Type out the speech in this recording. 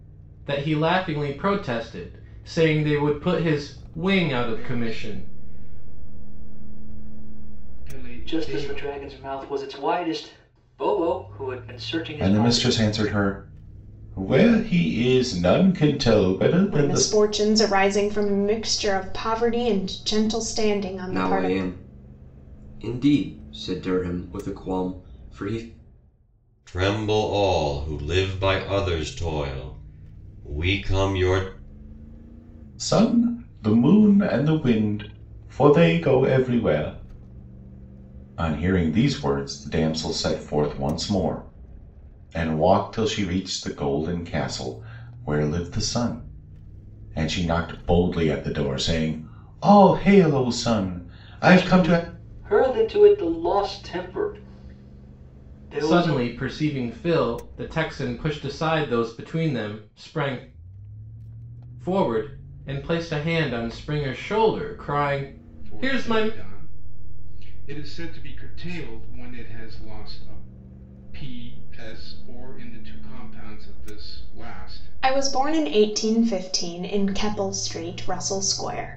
that he laughingly protested, saying they would put his wing out of commission. Just as the dragon's mouth was its widest, Bobo, who had been searching his... And the mistress answered her, "Where he is, none can tell better than the misfortunes arising from a mixture of poverty and gentle standing on the part of... Now I am. Indeed, said Durham with a qualm, for he... Tremble all who live by others' toil. We come your... sun, the moon, and the wind, for they go everywhere." On hearing these words, the damsel set forth once more, and walked till she reached the golden castle where lived the sun. And she knocked boldly at the door, saying, "All hail, O sun! I've come to..." Hurled into it the lost temper. Suddenly, perceiving Phil, the Texan pushed aside those between them, sprang forward, and placed a hand on Springer's shoulder, crying, "Here's my..." It is said to be curtailed when it has lost a P, S, or in the two compounds of this last. I was born in 1815 in Keppel Street, Russell Square.